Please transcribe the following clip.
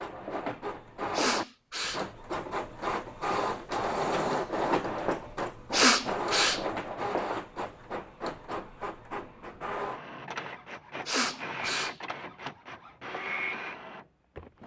(no speech)